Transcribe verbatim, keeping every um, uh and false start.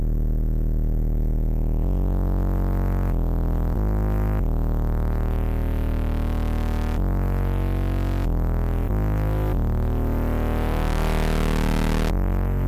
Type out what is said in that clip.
(no speech)